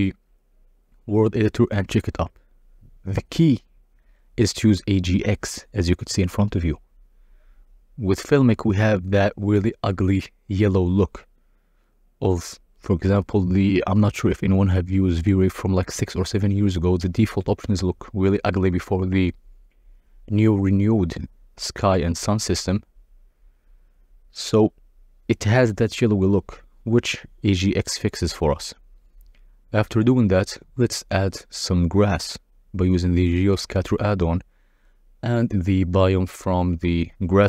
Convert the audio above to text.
word editor and check it up. The key is choose AGX, as you could see in front of you. With Filmic, we have that really ugly yellow look of, for example, I'm not sure if anyone have used V-Ray from like 6 or 7 years ago. The default options look really ugly before the new renewed sky and sun system. So it has that yellowy look, which AGX fixes for us. After doing that, let's add some grass by using the Geoscatter add-on and the biome from the grass